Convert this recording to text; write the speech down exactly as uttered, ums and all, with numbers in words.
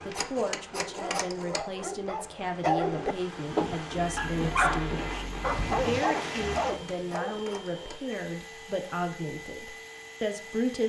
The torch, which had been replaced in its cavity in the pavement, had just been extinguished. The barricade had been not only repaired, but augmented. As Brutus